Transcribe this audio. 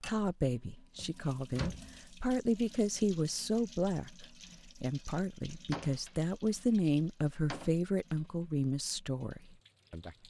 Ka Baby, she called him, partly because he was so black, and partly because that was the name of her favorite Uncle Remus story.